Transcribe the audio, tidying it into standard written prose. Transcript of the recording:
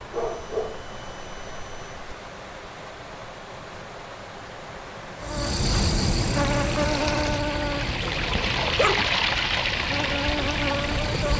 (no speech)